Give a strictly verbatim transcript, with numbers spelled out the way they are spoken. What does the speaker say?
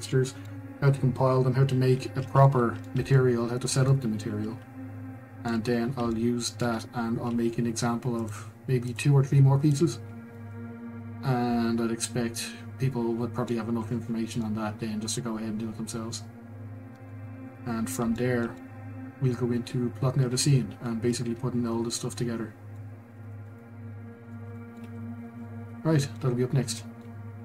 how to compile them, how to make a proper material, how to set up the material. And then I'll use that and I'll make an example of maybe two or three more pieces. And I'd expect people would probably have enough information on that then just to go ahead and do it themselves. And from there, we'll go into plotting out a scene and basically putting all this stuff together. Right, that'll be up next.